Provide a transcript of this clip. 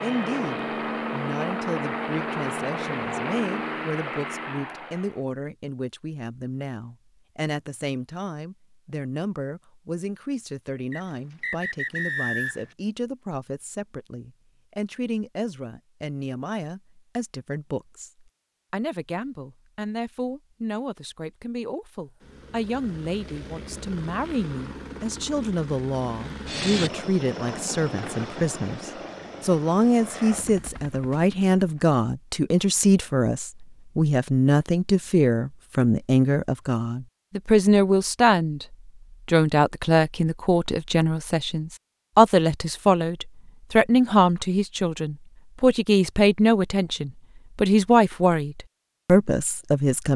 Indeed, not until the Greek translation was made were the books grouped in the order in which we have them now. And at the same time, their number was increased to 39 by taking the writings of each of the prophets separately and treating Ezra and Nehemiah as different books. I never gamble, and therefore no other scrape can be awful. A young lady wants to marry me. As children of the law, we were treated like servants and prisoners. So long as he sits at the right hand of God to intercede for us, we have nothing to fear from the anger of God. The prisoner will stand, droned out the clerk in the Court of General Sessions. Other letters followed, threatening harm to his children. Portuguese paid no attention, but his wife worried. The purpose of his coming